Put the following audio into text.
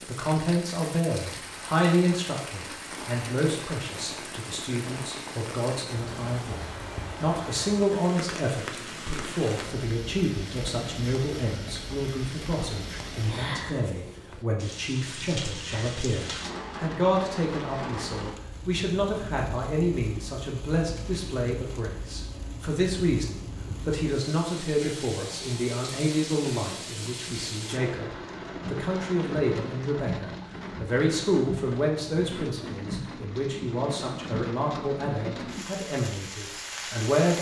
The contents are bare, highly instructive, and most precious to the students of God's inspired word. Not a single honest effort put forth for the achievement of such noble ends will be forgotten in that day when the chief shepherd shall appear. Had God taken up Esau, we should not have had by any means such a blessed display of grace. For this reason, that he does not appear before us in the unalienable light in which we see Jacob, the country of Laban and Rebekah, the very school from whence those principles in which he was such a remarkable adept had emanated, and where